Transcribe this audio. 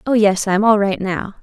Oh yes, I'm all right now.